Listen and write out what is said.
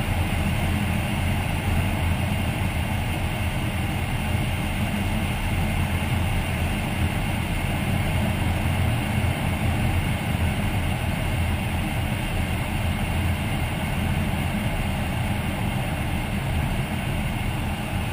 (no speech)